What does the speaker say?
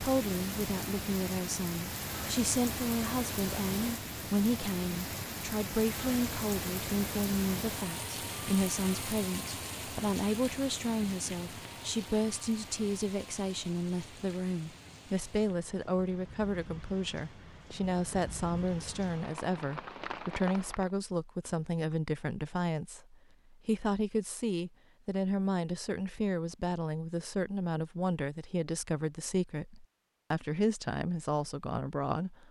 Coldly, without looking at her son, she sent for her husband and, when he came, tried briefly and coldly to inform him of the facts in her son's presence, but unable to restrain herself, she burst into tears of vexation and left the room. Miss Bayliss had already recovered her composure. She now sat sombre and stern as ever, returning Spargo's look with something of indifferent defiance. He thought he could see that in her mind a certain fear was battling with a certain amount of wonder that he had discovered the secret. After his time has also gone abroad,